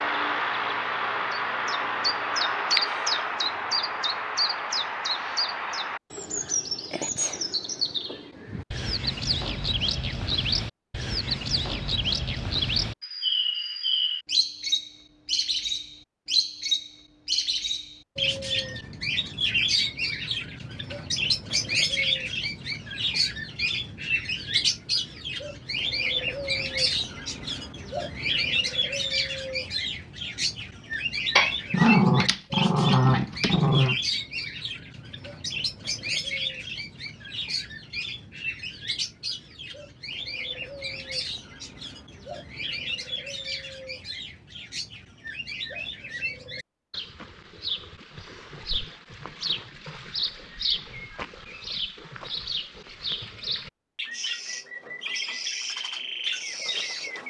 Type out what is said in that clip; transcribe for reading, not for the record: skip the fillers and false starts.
(no speech)